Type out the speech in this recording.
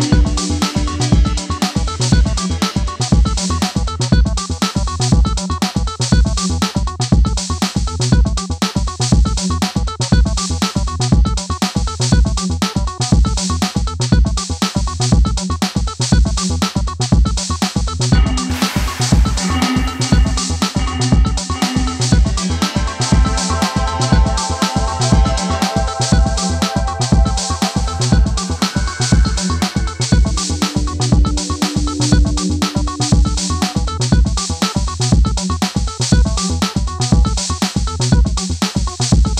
(no speech)